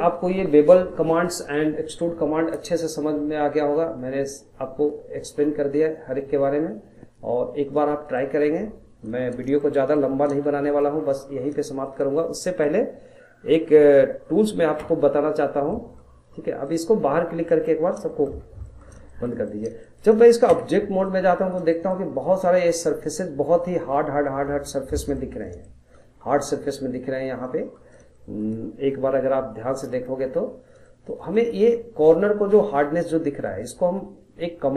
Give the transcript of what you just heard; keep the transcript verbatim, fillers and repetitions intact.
आपको ये label commands and extrude command अच्छे से समझ में आ गया होगा। मैंने आपको एक्सप्लेन कर दिया है हर एक के बारे में, और एक बार आप ट्राई करेंगे। मैं वीडियो को ज़्यादा लंबा नहीं बनाने वाला हूँ, बस यहीं पे समाप्त करूँगा। उससे पहले एक टूल्स मैं आपको बताना चाहता हूँ, ठीक है। अब इसको बाहर क्लिक करके एक बार सबको बंद कर दीजिए। जब मैं इसका ऑब्जेक्ट मोड में जाता हूँ तो देखता हूँ कि बहुत सारे ये सरफेसेस बहुत ही hard hard hard hard surface में दिख रहे हैं, हार्ड सरफेस में दिख रहे हैं यहाँ पे। एक बार अगर आप ध्यान से देखोगे तो तो हमें ये कॉर्नर को जो हार्डनेस जो दिख रहा है, इसको हम एक